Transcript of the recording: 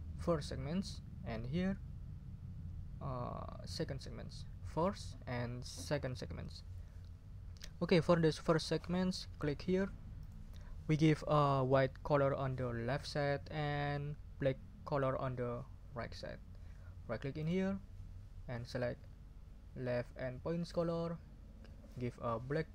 4 segments, and here second segments, first and second segments. Okay, for this first segments, click here. We give a white color on the left side and black color on the right side. Right click in here and select left endpoints color, give a black